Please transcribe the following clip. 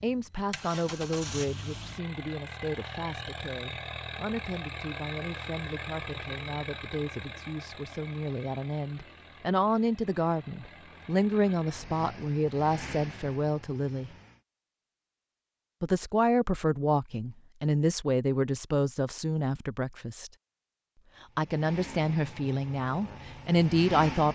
Ames passed on over the little bridge, which seemed to be in a state of fast decay, unattended to by any friendly carpenter now that the days of its use were so nearly at an end, and on into the garden, lingering on the spot where he had last said farewell to Lily. But the Squire preferred walking, and in this way they were disposed of soon after breakfast. "I can understand her feeling now, and indeed I thought